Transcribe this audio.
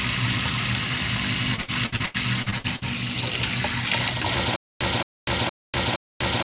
(no speech)